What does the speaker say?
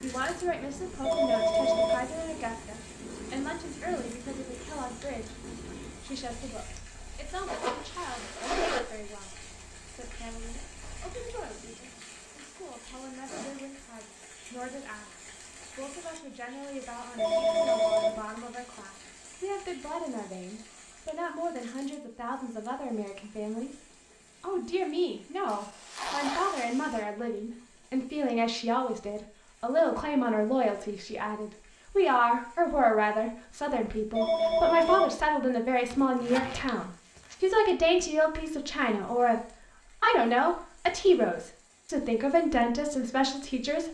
He wanted to write Mrs. Polk a note to catch the Kaiser and Augusta, and lunch is early because of the Kellogg Bridge. She shut the book. It sounds like some child doesn't read very well, said Carolina. Open the door, Lisa. In school, Paula never did win prizes, nor did I. Both of us were generally about on a heap of snowball at the bottom of our class. We have good blood in our veins, but not more than hundreds of thousands of other American families. Oh, dear me, no. My father and mother are living, and feeling, as she always did, a little claim on our loyalty, she added. We are, or were rather, Southern people, but my father settled in a very small New York town. He's like a dainty little piece of china, or a tea rose. To think of in dentists and special teachers